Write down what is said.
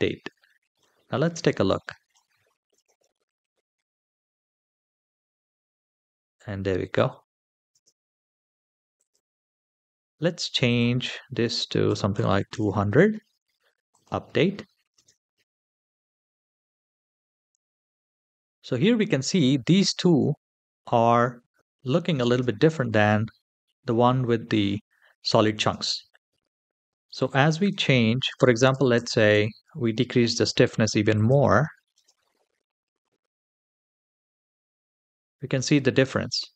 update. Now let's take a look. And there we go. Let's change this to something like 200. Update. So here we can see these two are looking a little bit different than the one with the solid chunks. So as we change, for example, let's say we decrease the stiffness even more, we can see the difference.